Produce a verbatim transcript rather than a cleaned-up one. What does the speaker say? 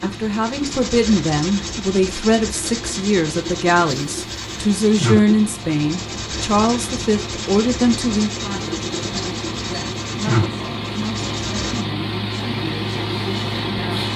After having forbidden them, with a threat of six years at the galleys, to sojourn in Spain, Charles the Fifth ordered them to leave Carthage.